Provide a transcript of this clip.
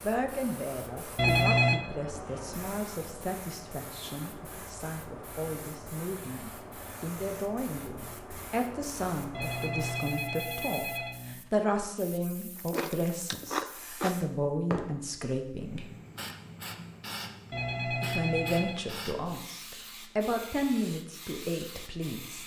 Berg and Vera are not impressed their smiles of satisfaction at the sight of all this movement in their drawing room. At the sound of the disconnected talk, the rustling of dresses, and the bowing and scraping. If I may venture to ask, about 10 minutes to 8, please.